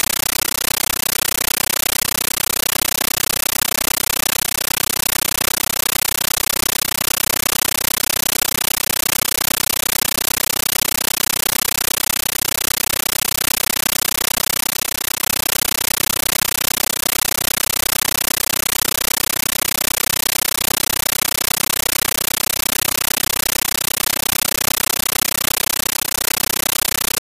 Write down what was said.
(no speech)